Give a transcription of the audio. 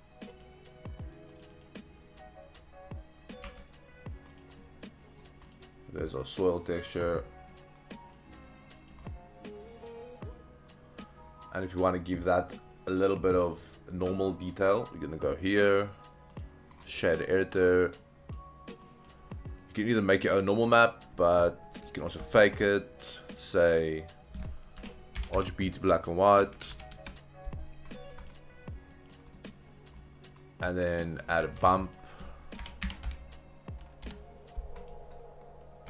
There's our soil texture. And if you want to give that a little bit of normal detail, you're going to go here, shader editor. You can either make your own normal map, but you can also fake it, say RGB to black and white, and then add a bump.